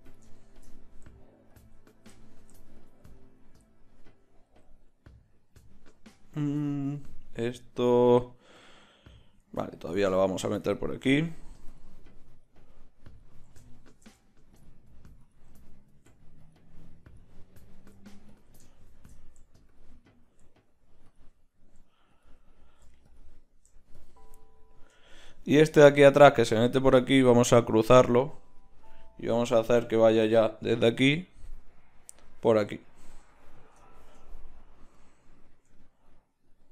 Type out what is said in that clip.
Esto... Vale, todavía lo vamos a meter por aquí. Y este de aquí atrás que se mete por aquí, vamos a cruzarlo. Y vamos a hacer que vaya ya desde aquí, por aquí.